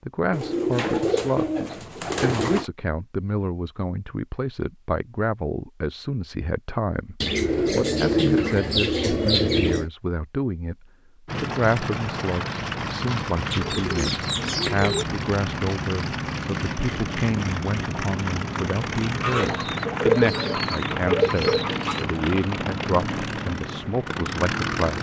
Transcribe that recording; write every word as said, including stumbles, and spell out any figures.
The grass harbored slugs, and on this account the miller was going to replace it by gravel as soon as he had time. But as he had said this for many years without doing it, the grass and the slugs seemed like weekly mates, paths were grassed over, so that people came and went upon them without being heard. The next I can't say, for the wind had dropped and the smoke was like a cloud.